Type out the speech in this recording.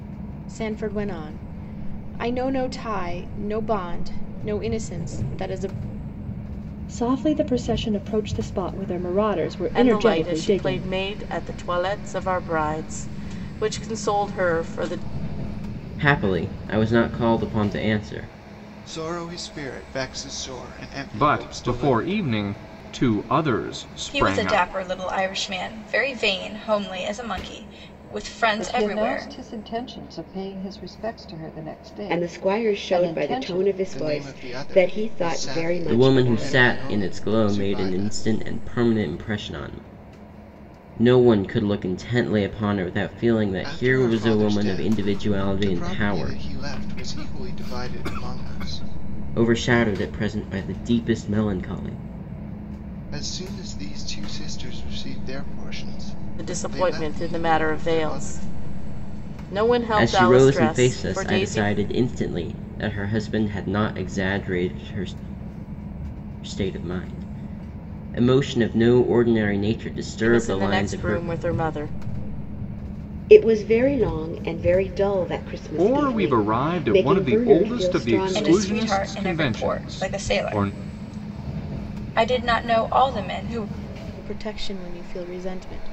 Sandford went on. "I know no tie, no bond, no innocence, that is a—" Softly the procession approached the spot where their marauders were energetically digging. She played maid at the toilettes of our brides, which consoled her for the... Happily, I was not called upon to answer. Sorrow his spirit, vex his sore, and empty hopes to before live. Evening, 2 others sprang up. He was a dapper little Irishman, very vain, homely as a monkey, with friends everywhere. He announced his intentions of paying his respects to her the next day. And the squire showed by the tone of his voice that he thought very much. The woman who sat in its glow made an instant and permanent impression on me. No one could look intently upon her without feeling that here was a woman of individuality and power, overshadowed at present by the deepest melancholy. As soon as these 2 sisters received their portions, the disappointment in the matter of veils. No one helped Alice. As she rose and faced us, I decided instantly that her husband had not exaggerated her state of mind. Emotion of no ordinary nature disturbed the lines of her room with her mother. It was very long and very dull that Christmas evening. Or we've arrived at one of the oldest of the exclusionist conventions. Like a sailor. I did not know all the men who... Protection when you feel resentment.